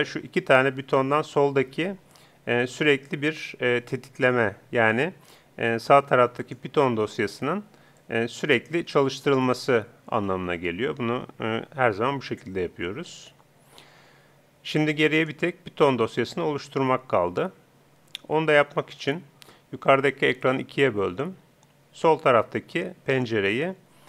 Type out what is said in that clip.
Şu 2 tane butondan soldaki sürekli bir tetikleme, yani sağ taraftaki Python dosyasının sürekli çalıştırılması anlamına geliyor. Bunu her zaman bu şekilde yapıyoruz. Şimdi geriye bir tek Python dosyasını oluşturmak kaldı. Onu da yapmak için yukarıdaki ekranı 2'ye böldüm. Sol taraftaki pencereyi